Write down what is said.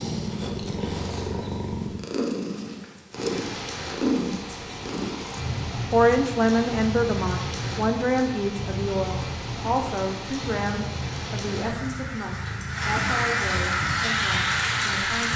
Orange, lemon, and bergamot, 1 gram each of the oil. Also, 2 grams of the essence of musk, safflower berry, and black